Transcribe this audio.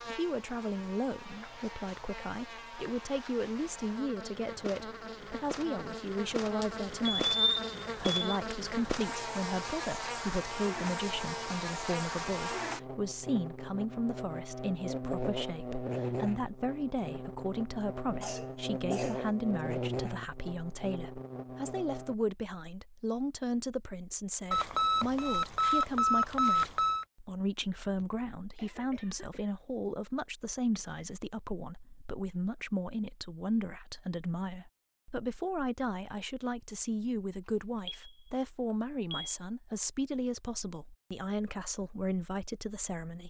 "If you were travelling alone," replied Quickeye, "it would take you at least a year to get to it, but as we are with you, we shall arrive there tonight." Her delight was complete when her brother, who had killed the magician under the form of a bull, was seen coming from the forest in his proper shape, and that very day, according to her promise, she gave her hand in marriage to the happy young tailor. As they left the wood behind, Long turned to the prince and said, "My lord, here comes my comrade." On reaching firm ground, he found himself in a hall of much the same size as the upper one, but with much more in it to wonder at and admire. "But before I die, I should like to see you with a good wife. Therefore marry, my son, as speedily as possible." The Iron Castle were invited to the ceremony,